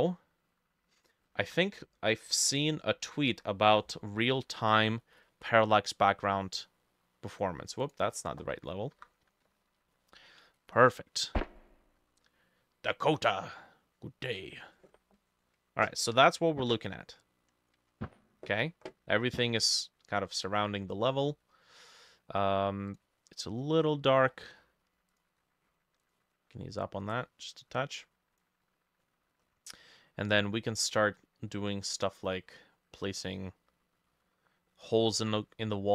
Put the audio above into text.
I think I've seen a tweet about real-time parallax background performance. Whoop, that's not the right level. Perfect. Dakota, good day. All right, so that's what we're looking at. Okay, everything is kind of surrounding the level. It's a little dark. Can ease up on that just a touch. And then we can start doing stuff like placing holes in the wall.